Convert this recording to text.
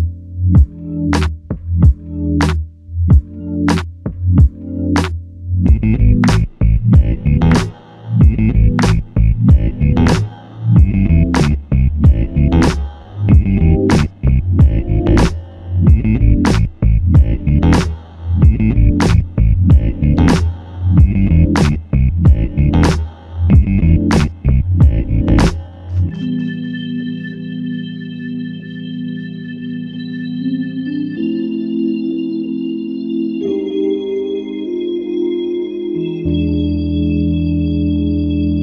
(no speech)